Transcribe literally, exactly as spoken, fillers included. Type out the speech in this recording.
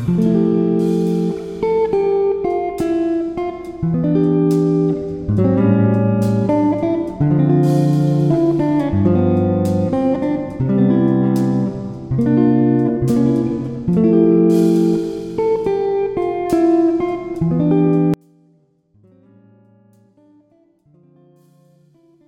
(no speech)